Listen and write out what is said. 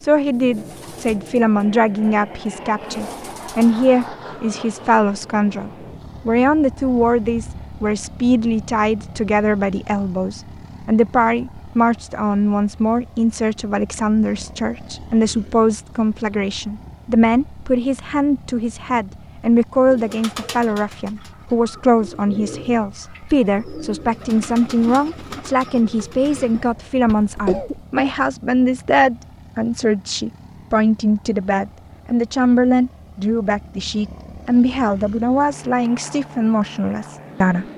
"So he did," said Philemon, dragging up his captive, "and here is his fellow scoundrel." Whereon the two worthies were speedily tied together by the elbows, and the party marched on once more in search of Alexander's church and the supposed conflagration. The man put his hand to his head and recoiled against a fellow ruffian, who was close on his heels. Peter, suspecting something wrong, slackened his pace and caught Philemon's arm. "My husband is dead," answered she, pointing to the bed, and the chamberlain drew back the sheet and beheld Abu Nawas lying stiff and motionless. Clara,